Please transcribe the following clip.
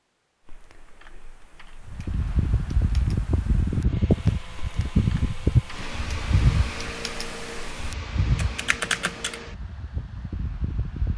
(no speech)